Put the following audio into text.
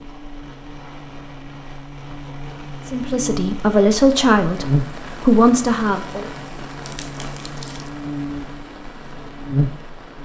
Simplicity of a little child who wants to have all